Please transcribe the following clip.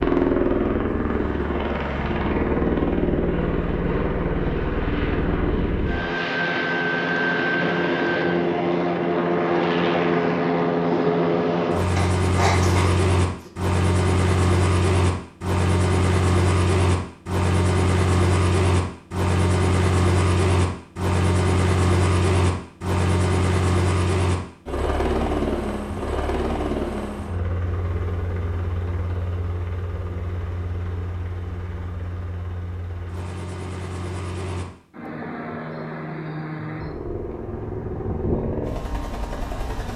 (no speech)